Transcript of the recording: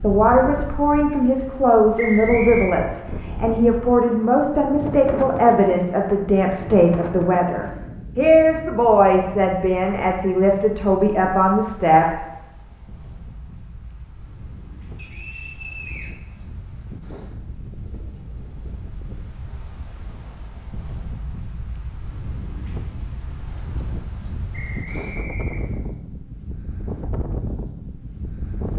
The water was pouring from his clothes in little rivulets, and he afforded most unmistakable evidence of the damp state of the weather. "Here's the boy," said Ben as he lifted Toby up on the step.